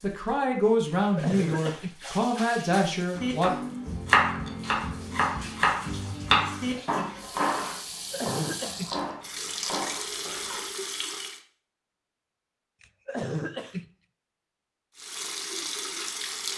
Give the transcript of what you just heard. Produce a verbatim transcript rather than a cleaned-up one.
The cry goes round New York, Comrade Dasher, what?